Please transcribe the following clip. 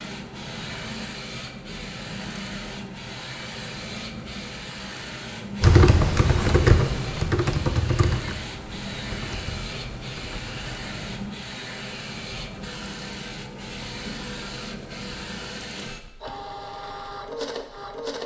(no speech)